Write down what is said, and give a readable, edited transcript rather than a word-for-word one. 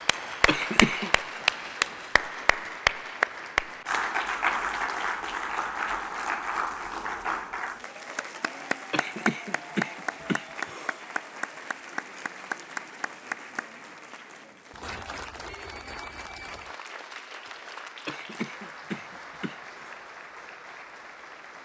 (no speech)